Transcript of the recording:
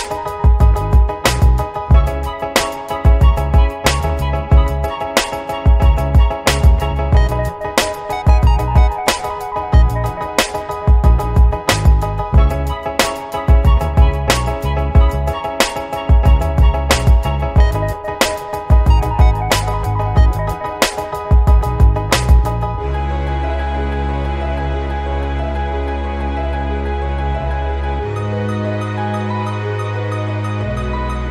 (no speech)